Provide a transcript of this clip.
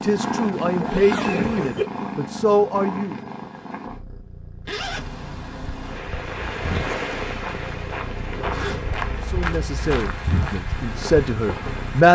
'Tis true I am paid for doing it, but so are you. So necessary, he said to her, "Man